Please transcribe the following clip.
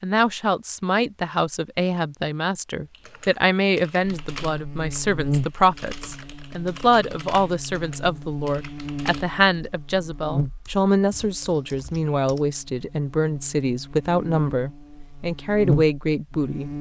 And thou shalt smite the house of Ahab thy master, that I may avenge the blood of my servants the prophets, and the blood of all the servants of the Lord, at the hand of Jezebel." Shalmaneser's soldiers meanwhile wasted and burned cities without number, and carried away great booty.